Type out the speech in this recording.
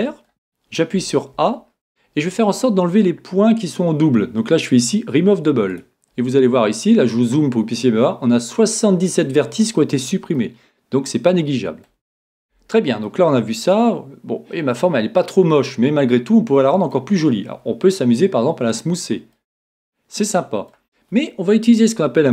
j'appuie sur A et je vais faire en sorte d'enlever les points qui sont en double. Donc là, je fais ici Remove Double. Et vous allez voir ici, là je vous zoome pour que vous puissiez voir, on a 77 vertices qui ont été supprimés. Donc c'est pas négligeable. Très bien, donc là on a vu ça. Bon, et ma forme elle n'est pas trop moche, mais malgré tout on pourrait la rendre encore plus jolie. Alors, on peut s'amuser par exemple à la smoother. C'est sympa. Mais on va utiliser ce qu'on appelle un